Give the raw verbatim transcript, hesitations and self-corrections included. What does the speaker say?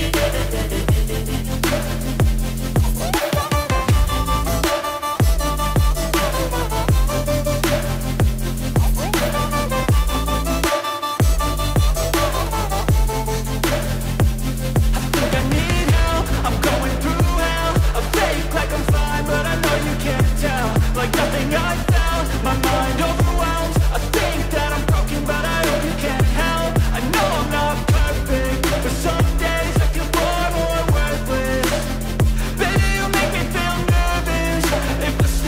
(no speech)